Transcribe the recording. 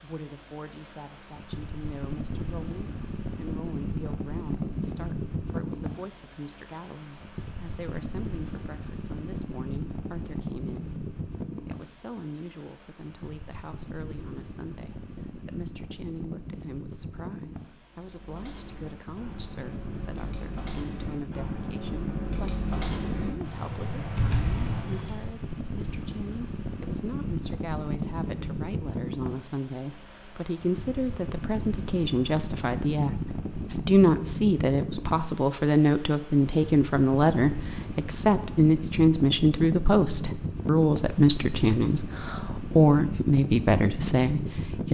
Would it afford you satisfaction to know, Mr. Roland? And Roland wheeled round with a start, for it was the voice of Mr. Galloway. As they were assembling for breakfast on this morning, Arthur came in. It was so unusual for them to leave the house early on a Sunday that Mr. Channing looked at him with surprise. "I was obliged to go to college, sir," said Arthur, in a tone of deprecation. "But are you as helpless as I?" inquired Mr. Channing. It was not Mr. Galloway's habit to write letters on a Sunday, but he considered that the present occasion justified the act. "I do not see that it was possible for the note to have been taken from the letter, except in its transmission through the post. Rules at Mr. Channing's, or it may be better to say,